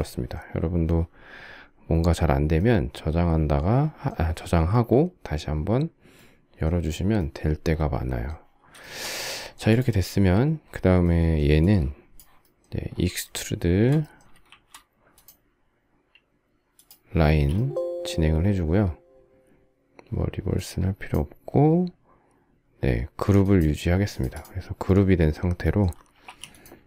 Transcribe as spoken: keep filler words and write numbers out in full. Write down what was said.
그렇습니다. 여러분도 뭔가 잘 안되면 저장한다가 아, 저장하고 다시 한번 열어주시면 될 때가 많아요. 자, 이렇게 됐으면 그 다음에 얘는 네, 익스트루드 라인 진행을 해주고요. 뭐 리버스는 할 필요 없고 네, 그룹을 유지하겠습니다. 그래서 그룹이 된 상태로